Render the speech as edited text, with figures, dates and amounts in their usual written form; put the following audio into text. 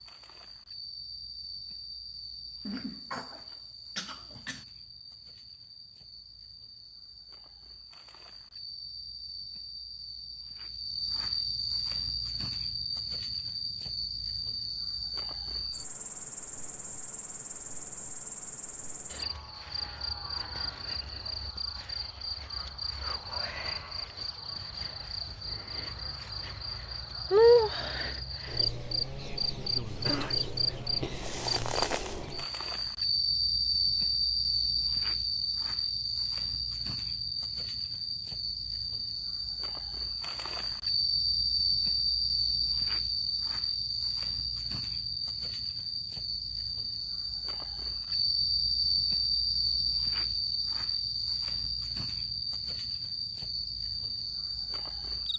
(no speech)